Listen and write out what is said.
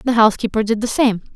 The housekeeper did the same.